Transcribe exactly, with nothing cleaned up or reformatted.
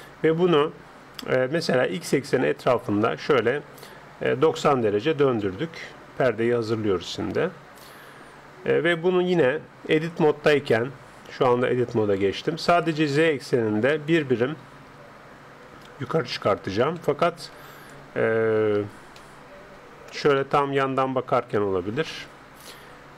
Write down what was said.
Ve bunu e, mesela x ekseni etrafında şöyle e, doksan derece döndürdük. Perdeyi hazırlıyoruz şimdi. E, ve bunu yine edit moddayken, şu anda edit moda geçtim. Sadece z ekseninde bir birim yukarı çıkartacağım. Fakat e, şöyle tam yandan bakarken olabilir.